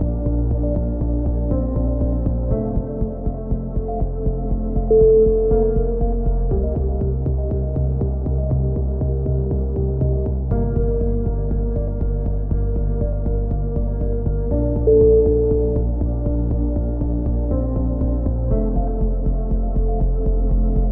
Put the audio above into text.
(no speech)